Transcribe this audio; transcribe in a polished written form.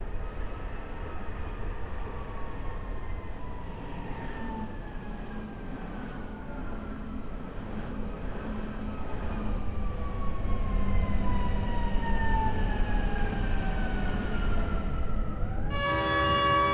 (no speech)